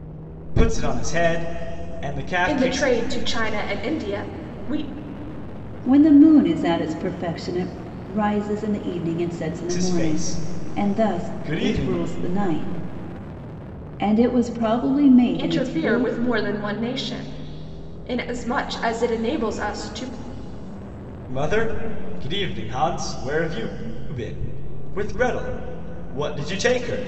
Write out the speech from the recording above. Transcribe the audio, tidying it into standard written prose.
puts it on his head, and the calf... In the trade to China and India, When the moon is at its perfection, it rises in the evening and sets in the morning, and thus it rules the night. And it was probably made to interfere with more than one nation, inasmuch as it enables us to... Mother? Good evening, Hans. Where have you been? With Gretel. What did you take her?